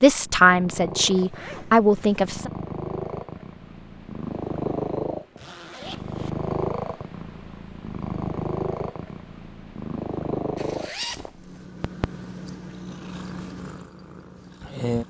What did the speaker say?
"This time," said she, "I will think of something."